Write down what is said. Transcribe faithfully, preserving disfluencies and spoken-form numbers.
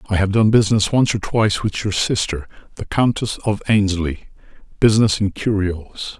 I have done business once or twice with your sister, the Countess of Ainsley. Business in curios.